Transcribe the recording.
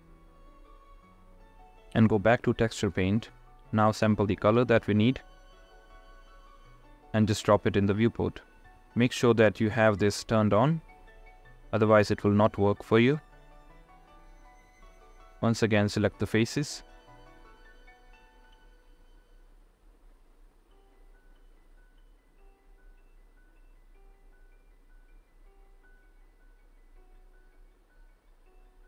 and go back to texture paint. Now sample the color that we need and just drop it in the viewport. Make sure that you have this turned on, otherwise it will not work for you. Once again, select the faces.